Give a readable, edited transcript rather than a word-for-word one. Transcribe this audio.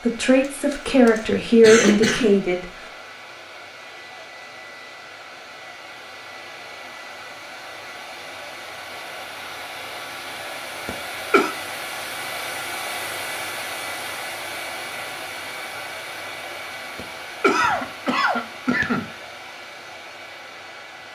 The traits of character here indicated